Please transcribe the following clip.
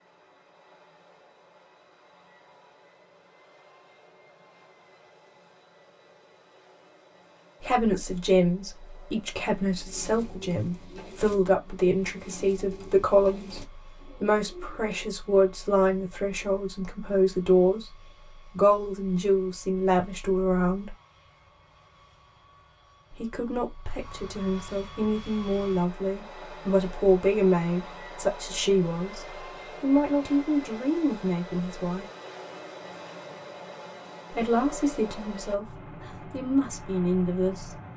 Cabinets of gems, each cabinet itself a gem, filled up with the intricacies of the columns. The most precious woods line the thresholds and compose the doors. Gold and jewels seem lavished all around. He could not picture to himself anything more lovely, but a poor beggar maid, such as she was, he might not even dream of making his wife. At last he said to himself, "There must be an end of this.